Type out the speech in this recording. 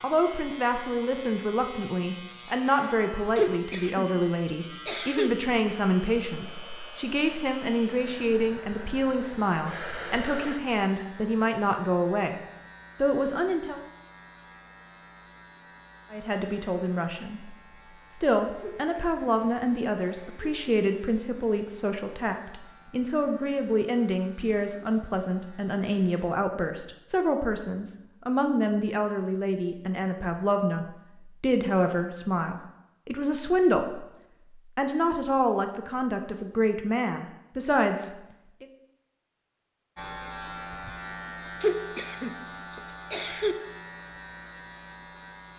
Although Prince Vasily listened reluctantly and not very politely to the elderly lady, even betraying some impatience, she gave him an ingratiating and appealing smile and took his hand that he might not go away, though it was unintelligible why it had to be told in Russian. Still, Anna Pávlovna and the others appreciated Prince Hippolyte's social tact in so agreeably ending Pierre's unpleasant and unamiable outburst. Several persons, among them the elderly lady and Anna Pávlovna, did, however, smile. It was a swindle, and not at all like the conduct of a great man. Besides,